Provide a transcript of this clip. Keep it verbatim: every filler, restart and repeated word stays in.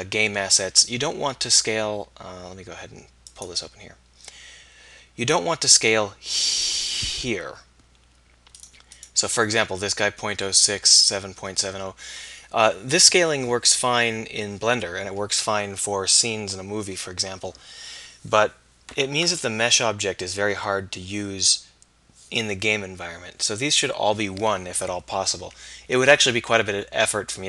game assets, you don't want to scale, uh, let me go ahead and pull this open here. You don't want to scale here. So for example, this guy zero point zero six, seven point seven zero. Uh, this scaling works fine in Blender, and it works fine for scenes in a movie, for example. But it means that the mesh object is very hard to use in the game environment. So these should all be one if at all possible. It would actually be quite a bit of effort for me